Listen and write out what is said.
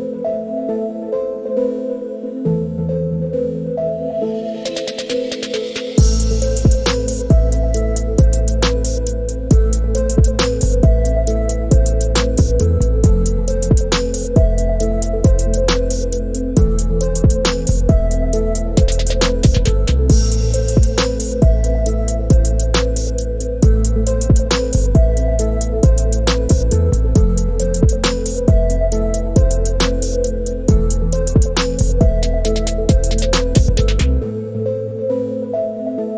(no speech)